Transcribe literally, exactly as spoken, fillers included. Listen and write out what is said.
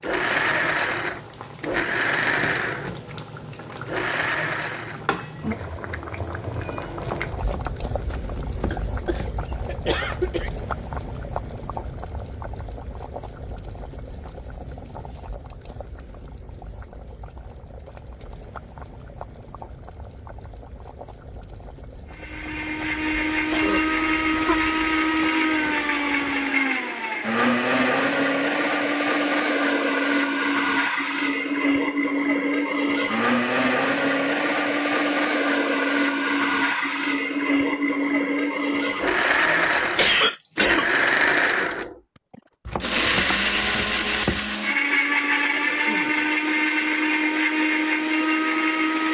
(no speech)